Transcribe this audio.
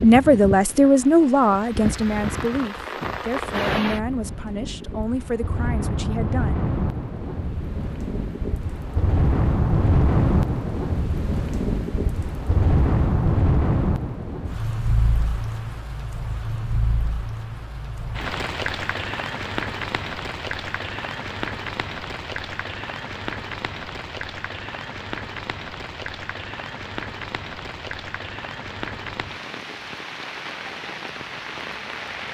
Nevertheless, there was no law against a man's belief. Therefore, a man was punished only for the crimes which he had done.